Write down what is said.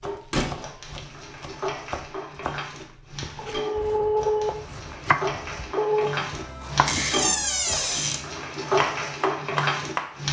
(no speech)